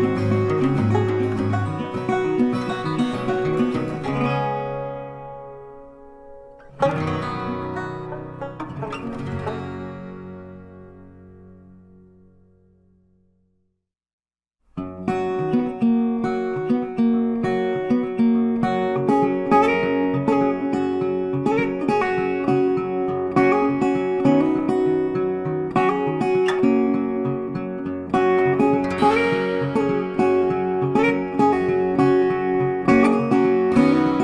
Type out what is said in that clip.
(no speech)